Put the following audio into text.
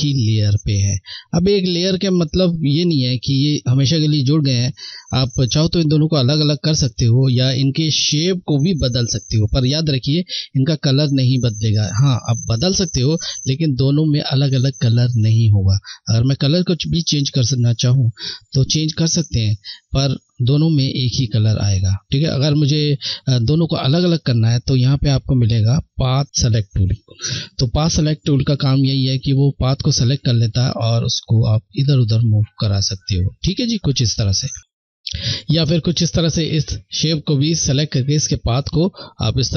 की लेयर पे है। अब एक लेयर के मतलब ये नहीं है कि ये हमेशा के लिए जुड़ गए हैं, आप चाहो तो इन दोनों को अलग अलग कर सकते हो या इनके शेप को भी बदल सकते हो, पर याद रखिए इनका कलर नहीं बदलेगा। हाँ, आप बदल सकते हो लेकिन दोनों में अलग अलग कलर नहीं होगा। अगर मैं कलर कुछ भी चेंज करना चाहूँ तो चेंज कर सकते हैं, पर दोनों में एक ही कलर आएगा। ठीक है, अगर मुझे दोनों को अलग अलग करना है तो यहाँ पे आपको मिलेगा पाथ सेलेक्ट टूल। तो पाथ सेलेक्ट टूल का काम यही है कि वो पाथ को सेलेक्ट कर लेता है और उसको आप इधर उधर मूव करा सकते हो। ठीक है जी, कुछ इस तरह से, या फिर कुछ इस तरह से इस शेप को भी सेलेक्ट करके इसके पाथ को आप इस